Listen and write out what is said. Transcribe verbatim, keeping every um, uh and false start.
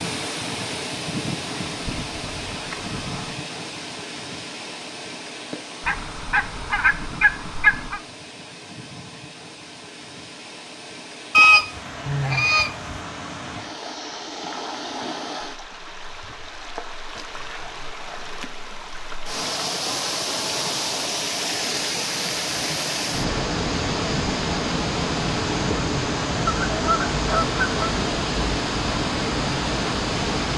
(no speech)